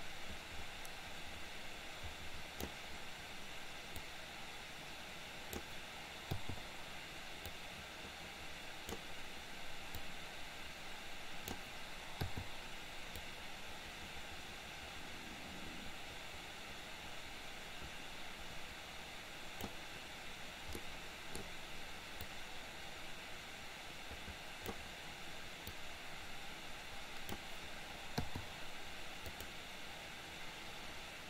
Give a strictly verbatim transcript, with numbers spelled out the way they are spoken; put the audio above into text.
(no speech)